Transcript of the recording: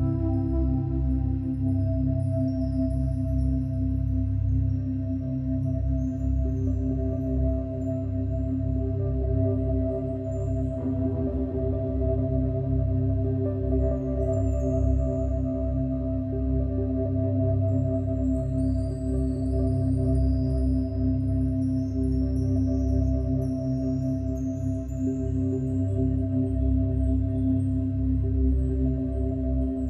(no speech)